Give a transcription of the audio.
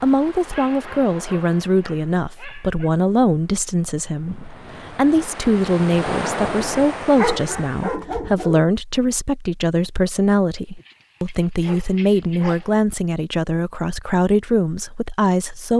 Among the throng of girls he runs rudely enough, but one alone distances him. And these two little neighbors that were so close just now have learned to respect each other's personality. Think the youth and maiden who are glancing at each other across crowded rooms with eyes so